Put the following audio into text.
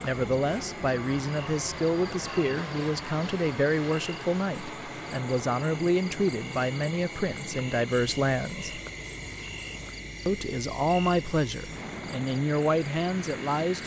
Nevertheless, by reason of his skill with the spear, he was counted a very worshipful knight, and was honorably entreated by many a prince in divers lands. "It is all my pleasure, and in your white hands it lies